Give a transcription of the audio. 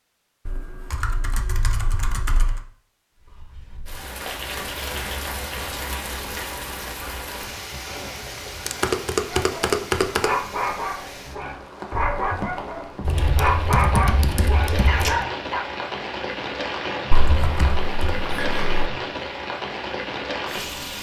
(no speech)